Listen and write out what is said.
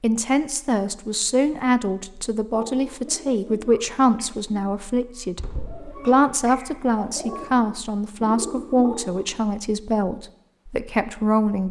Intense thirst was soon added to the bodily fatigue with which Hans was now afflicted. Glance after glance he cast on the flask of water which hung at his belt, that kept rolling